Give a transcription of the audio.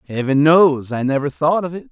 Heaven knows I never thought of it.